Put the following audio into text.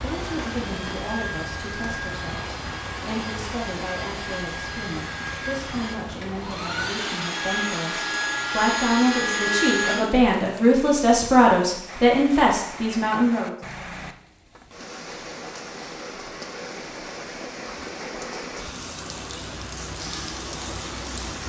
It is not given to all of us to test ourselves, and to discover by actual experiment just how much a mental revolution has done for us. Black Donald is the chief of a band of ruthless desperados that infest these mountain roads.